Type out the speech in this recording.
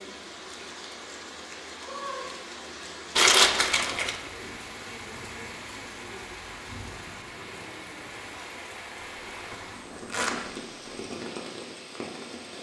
(no speech)